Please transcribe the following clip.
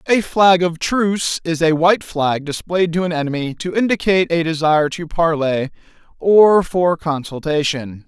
A flag of truce is a white flag displayed to an enemy to indicate a desire to parley or for consultation.